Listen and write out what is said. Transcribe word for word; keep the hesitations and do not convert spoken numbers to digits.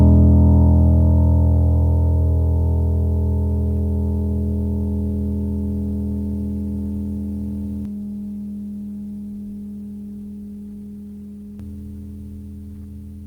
(no speech)